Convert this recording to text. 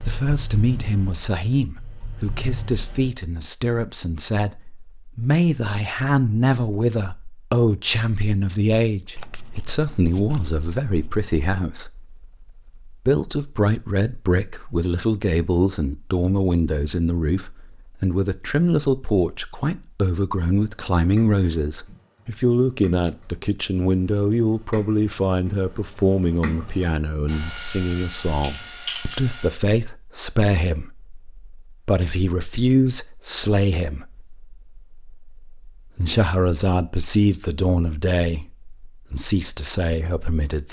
The first to meet him was Sahim, who kissed his feet in the stirrups and said, "May thy hand never wither, O champion of the age!" It certainly was a very pretty house, built of bright red brick with little gables and dormer windows in the roof, and with a trim little porch quite overgrown with climbing roses. If you're looking at the kitchen window, you'll probably find her performing on the piano and singing a song. Accepteth the faith, spare him, but if he refuse, slay him. And Shahrazad perceived the dawn of day and ceased to say her permitted